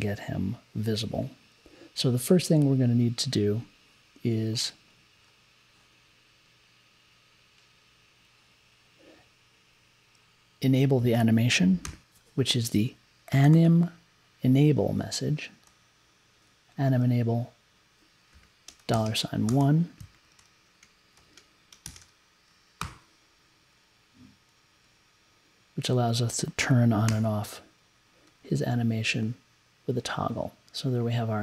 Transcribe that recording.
get him visible. So the first thing we're going to need to do is enable the animation, which is the anim enable message. Anim enable $1. Which allows us to turn on and off his animation with a toggle. So there we have our